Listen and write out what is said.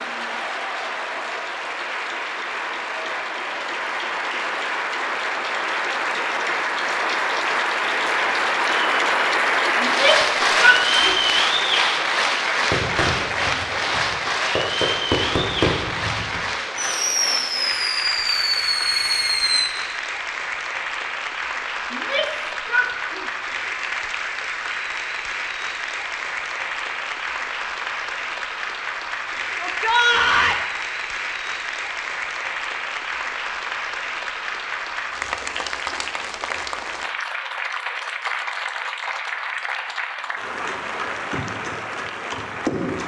(no speech)